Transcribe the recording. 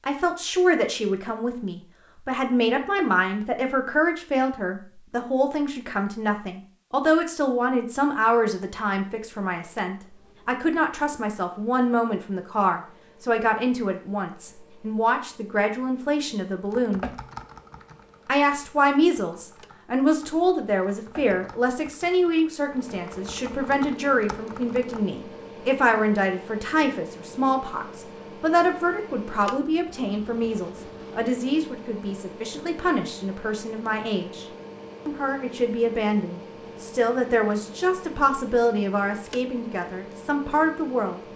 I felt sure that she would come with me, but had made up my mind that if her courage failed her, the whole thing should come to nothing. Although it still wanted some hours of the time fixed for my ascent, I could not trust myself one moment from the car, so I got into it at once, and watched the gradual inflation of the balloon. I asked why measles, and was told that there was a fear lest extenuating circumstances should prevent a jury from convicting me if I were indicted for typhus or smallpox, but that a verdict would probably be obtained for measles, a disease which could be sufficiently punished in a person of my age. From her it should be abandoned. Still, that there was just a possibility of our escaping together to some part of the world,